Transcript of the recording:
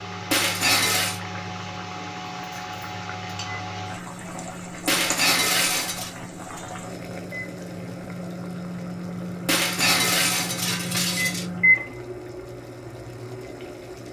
(no speech)